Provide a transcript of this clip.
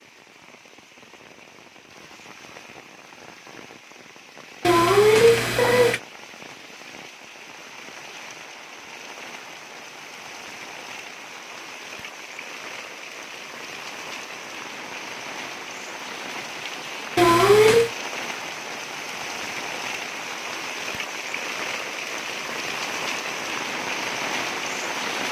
(no speech)